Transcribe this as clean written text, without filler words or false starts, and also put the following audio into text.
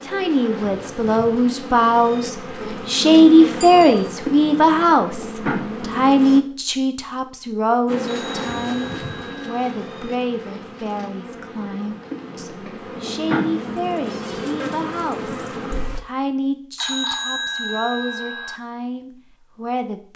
Tiny woods below whose boughs shady fairies weave a house, tiny tree tops rose with time where the braver fairies climb. Shady fairies weave a house, tiny tree tops rose with time where the